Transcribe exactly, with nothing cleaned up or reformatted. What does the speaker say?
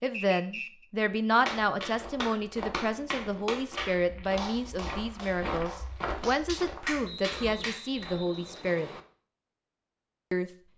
If then there be not now a testimony to the presence of the Holy Spirit by means of these miracles, whence is it proved that he has received the Holy Spirit? Earth